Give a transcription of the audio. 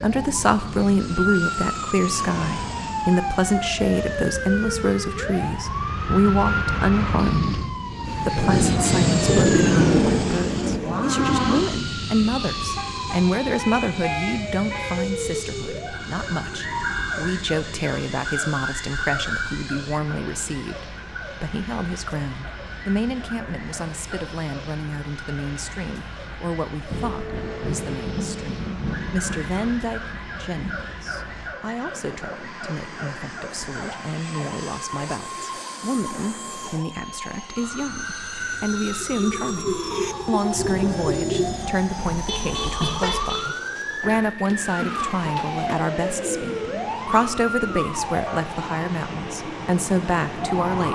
Under the soft, brilliant blue of that clear sky, in the pleasant shade of those endless rows of trees, we walked unharmed, the placid silence broken only by birds. These are just women and mothers. And where there's motherhood, you don't find sisterhood. Not much. We joked Terry about his modest impression that he would be warmly received, but he held his ground. The main encampment was on a spit of land running out into the main stream, or what we thought was the main stream. Mr. Van Dyke Jennings. I also tried to make an effective salute and nearly lost my balance. Woman, in the abstract, is young, and we assume charming. A long skirting voyage turned the point of the cape, which was close by, ran up one side of the triangle at our best speed, crossed over the base where it left the higher mountains, and so back to our lake